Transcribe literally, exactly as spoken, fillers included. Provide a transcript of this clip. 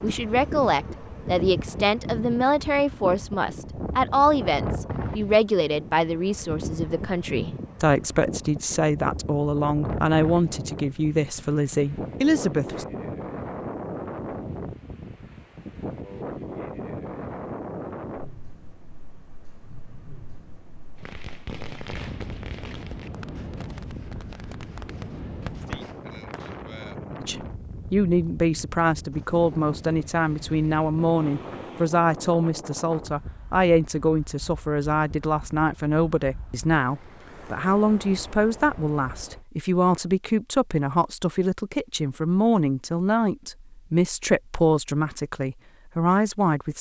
we should recollect that the extent of the military force must, at all events, be regulated by the resources of the country. I expected you to say that all along, and I wanted to give you this for Lizzie. Elizabeth was You needn't be surprised to be called most any time between now and morning, for as I told Mister Salter, I ain't a-going to suffer as I did last night for nobody. Is now. But how long do you suppose that will last, if you are to be cooped up in a hot stuffy little kitchen from morning till night? Miss Tripp paused dramatically, her eyes wide with